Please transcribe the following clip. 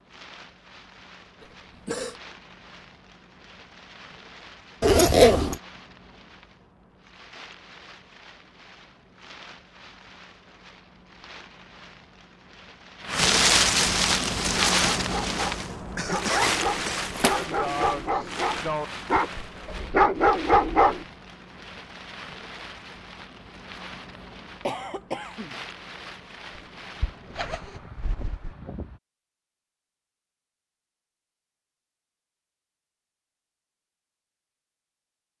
(no speech)